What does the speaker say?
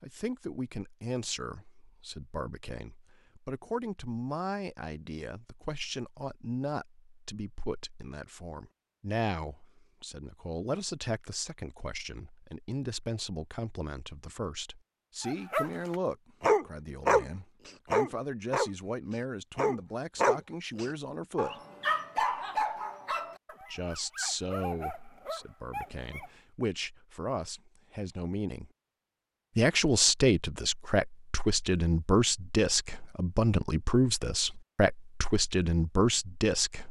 "I think that we can answer," said Barbicane, "but according to my idea, the question ought not to be put in that form." "Now," said Nicholl, "let us attack the second question, an indispensable complement of the first." "See, come here and look," cried the old man. "Grandfather Jesse's white mare is torn the black stocking she wears on her foot." "Just so," said Barbicane, which, for us, has no meaning. The actual state of this cracked, twisted, and burst disc abundantly proves this. Cracked, twisted, and burst disc